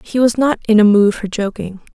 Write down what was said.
He was not in a mood for joking.